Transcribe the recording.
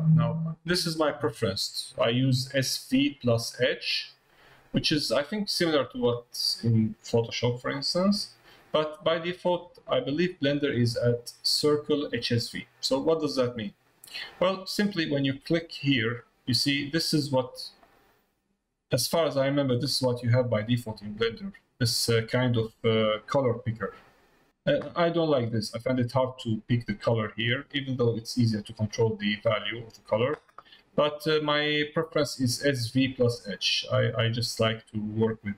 Now, this is my preference. I use SV plus H, which is, I think, similar to what's in Photoshop, for instance. But by default, I believe Blender is at Circle HSV. So what does that mean? Well, simply when you click here, you see this is what, as far as I remember, this is what you have by default in Blender. This kind of color picker. I don't like this. I find it hard to pick the color here, even though it's easier to control the value of the color. But my preference is SV plus H. I just like to work with